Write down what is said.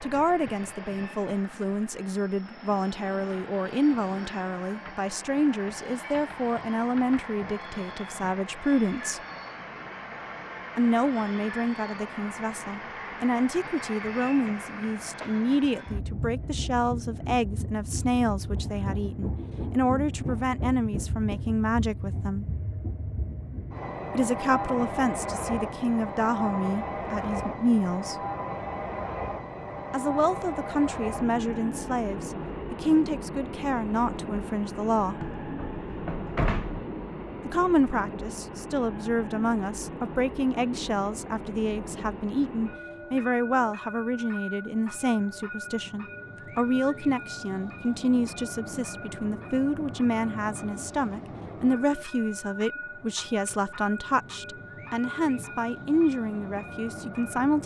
To guard against the baneful influence exerted voluntarily or involuntarily by strangers is therefore an elementary dictate of savage prudence. And no one may drink out of the king's vessel. In antiquity, the Romans used immediately to break the shells of eggs and of snails which they had eaten, in order to prevent enemies from making magic with them. It is a capital offense to see the king of Dahomey at his meals. As the wealth of the country is measured in slaves, the king takes good care not to infringe the law. The common practice, still observed among us, of breaking eggshells after the eggs have been eaten may very well have originated in the same superstition. A real connection continues to subsist between the food which a man has in his stomach and the refuse of it which he has left untouched, and hence by injuring the refuse you can simultaneously